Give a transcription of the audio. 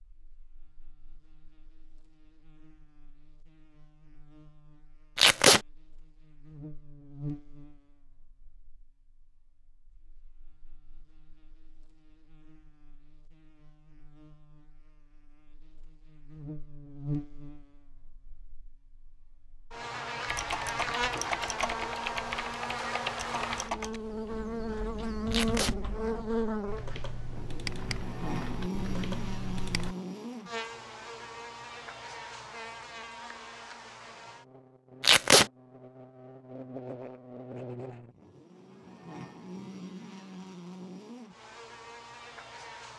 (no speech)